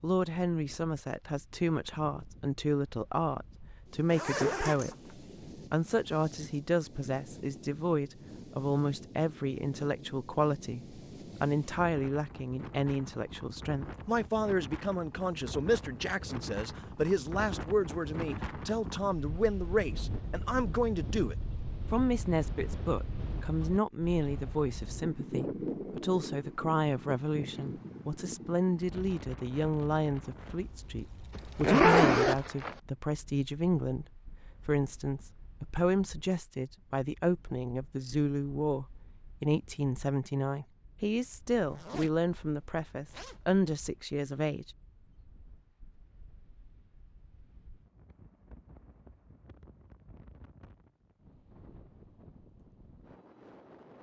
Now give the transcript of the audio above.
Lord Henry Somerset has too much heart and too little art to make a good poet, and such art as he does possess is devoid of almost every intellectual quality, and entirely lacking in any intellectual strength. My father has become unconscious, so Mr. Jackson says, but his last words were to me, tell Tom to win the race, and I'm going to do it. From Miss Nesbit's book comes not merely the voice of sympathy, but also the cry of revolution. What a splendid leader the young lions of Fleet Street would have made out of The Prestige of England, for instance, a poem suggested by the opening of the Zulu War in 1879. He is still, we learn from the preface, under 6 years of age.